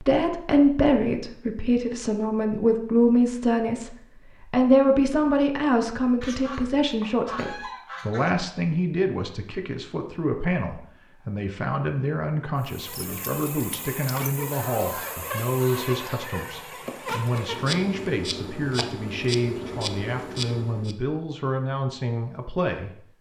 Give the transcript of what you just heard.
"Dead and buried," repeated Sir Norman with gloomy sternness. "And there will be somebody else coming to take possession shortly." The last thing he did was to kick his foot through a panel, and they found him there unconscious, with his rubber boots sticking out into the hall, with Nose his customers. And when a strange face appears to be shaved on the afternoon when the bills are announcing a play,